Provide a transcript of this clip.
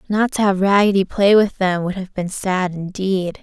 Not to have Raggedy play with them would have been sad indeed.